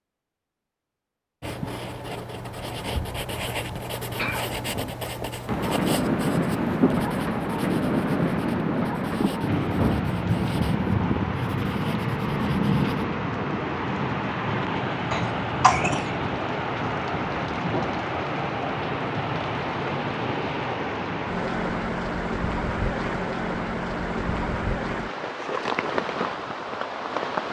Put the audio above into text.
(no speech)